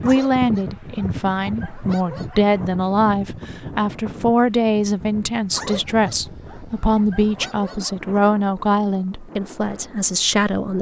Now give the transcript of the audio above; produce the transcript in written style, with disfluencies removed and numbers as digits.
We landed, in fine, more dead than alive, after 4 days of intense distress, upon the beach opposite Roanoke Island. It fled as his shadow on